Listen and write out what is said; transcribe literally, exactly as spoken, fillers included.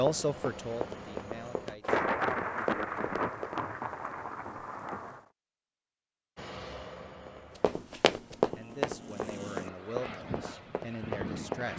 also foretold that the Amalekites and this when they were in the wilderness and in their distress